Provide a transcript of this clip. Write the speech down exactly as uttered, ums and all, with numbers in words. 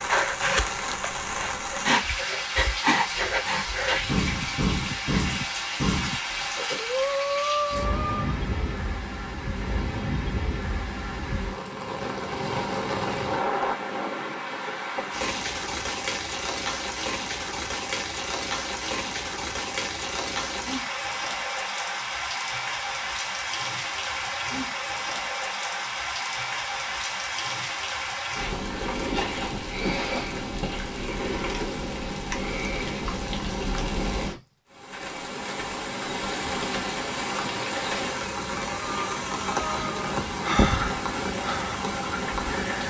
(no speech)